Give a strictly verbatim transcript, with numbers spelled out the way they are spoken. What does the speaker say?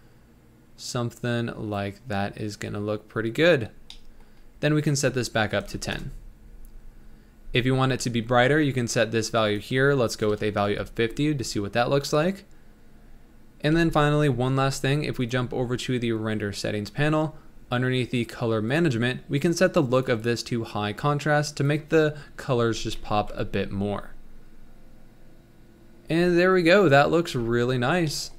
Something like that is going to look pretty good. Then we can set this back up to ten. If you want it to be brighter, you can set this value here. Let's go with a value of fifty to see what that looks like. And then finally, one last thing, if we jump over to the render settings panel, underneath the color management, we can set the look of this to high contrast to make the colors just pop a bit more. And there we go, that looks really nice.